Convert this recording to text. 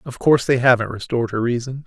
Of course they haven't restored her reason.